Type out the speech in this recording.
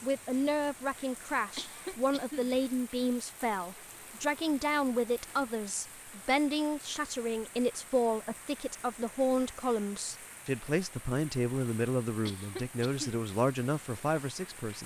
With a nerve-wracking crash, one of the laden beams fell, dragging down with it others, bending, shattering in its fall a thicket of the horned columns. She had placed the pine table in the middle of the room, and Dick noticed that it was large enough for 5 or 6 persons.